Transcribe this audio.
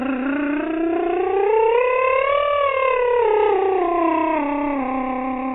(no speech)